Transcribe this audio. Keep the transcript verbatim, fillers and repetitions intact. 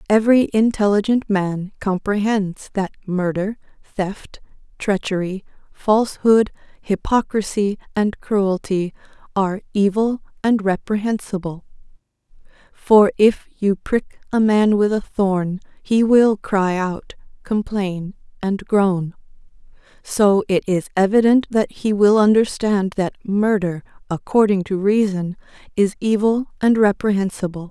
Every intelligent man comprehends that murder, theft, treachery, falsehood, hypocrisy, and cruelty are evil and reprehensible. For if you prick a man with a thorn, he will cry out, complain, and groan. So it is evident that he will understand that murder, according to reason, is evil and reprehensible.